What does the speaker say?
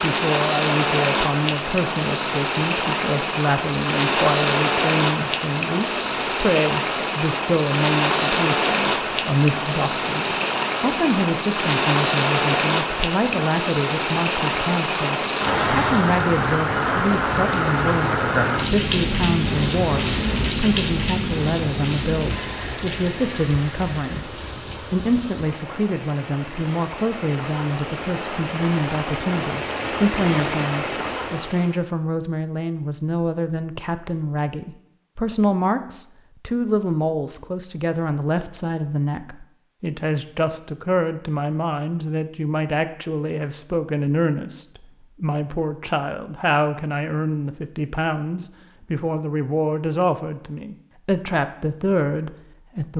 before I report on your personal statement which your flattering inquiry claims from you. Pray bestow a moment's attention on this document." Offering his assistance in this emergency with the polite alacrity which marked his character, Captain Wragge observed 3 startling words: £50 reward, printed in capital letters on the bills, which he assisted in recovering, and instantly secreted one of them to be more closely examined at the first convenient opportunity. In plainer terms, the stranger from Rosemary Lane was no other than Captain Wragge. Personal marks: 2 little moles close together on the left side of the neck. "It has just occurred to my mind that you might actually have spoken in earnest. My poor child, how can I earn the £50 before the reward is offered to me?" Trap the third, at the